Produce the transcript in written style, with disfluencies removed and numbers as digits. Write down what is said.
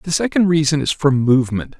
The second reason is for movement.